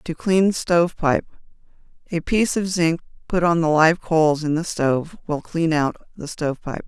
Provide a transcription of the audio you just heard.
To clean stovepipe. A piece of zinc put on the live coals in the stove will clean out the stovepipe.